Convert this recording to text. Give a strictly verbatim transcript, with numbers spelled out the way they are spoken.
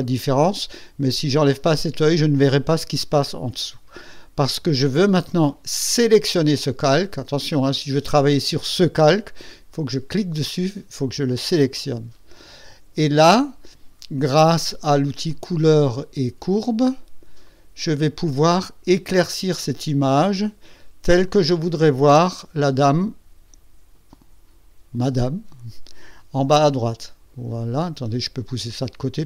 différence, mais si j'enlève pas cet œil, je ne verrai pas ce qui se passe en dessous. Parce que je veux maintenant sélectionner ce calque. Attention, hein, si je veux travailler sur ce calque, il faut que je clique dessus, il faut que je le sélectionne. Et là, grâce à l'outil couleur et courbe, je vais pouvoir éclaircir cette image telle que je voudrais voir la dame, madame, en bas à droite. Voilà, attendez, je peux pousser ça de côté.